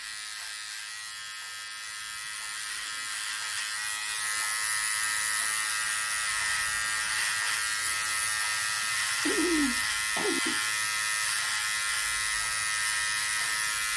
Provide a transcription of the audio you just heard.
(no speech)